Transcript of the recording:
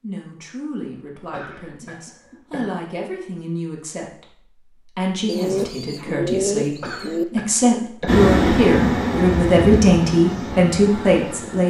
"No, truly," replied the princess. "I like everything in you except—" and she hesitated courteously, "except your appearance, with every dainty and 2 plates laid